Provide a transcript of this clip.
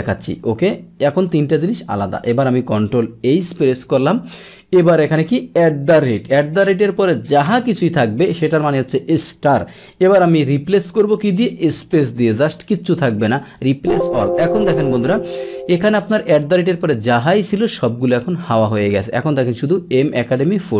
দেখাচ্ছি। ওকে, এখন তিনটা জিনিস আলাদা। এবার আমি কন্ট্রোল এইচ প্রেস করলাম। এবার এখানে কি অ্যাট দ্য রেটের পরে যাহা কিছুই থাকবে সেটার মানে হচ্ছে স্টার। এবার আমি রিপ্লেস করব কি দিয়ে, স্পেস দিয়ে, জাস্ট কিচ্ছু থাকবে না, রিপ্লেস অল। এখন দেখেন বন্ধুরা, এখানে আপনার অ্যাট দ্য রেটের পরে যাহাই ছিল সবগুলো এখন হাওয়া হয়ে গেছে। এখন দেখেন শুধু এম একাডেমি 4